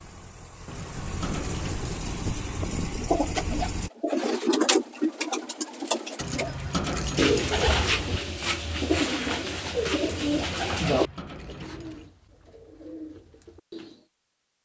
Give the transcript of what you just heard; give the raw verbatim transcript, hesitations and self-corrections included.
(no speech)